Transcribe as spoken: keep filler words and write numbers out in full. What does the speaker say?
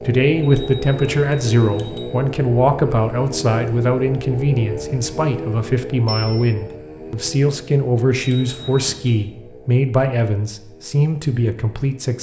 Today, with the temperature at zero, one can walk about outside without inconvenience in spite of a fifty mile wind. Sealskin overshoes for ski, made by Evans, seem to be a complete success.